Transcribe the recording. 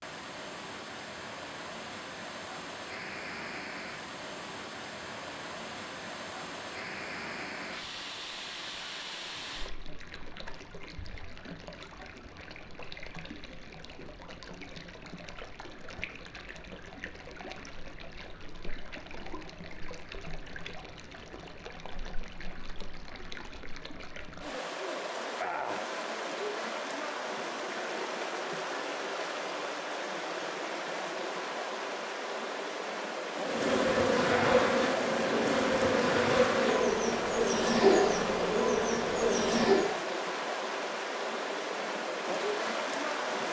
(no speech)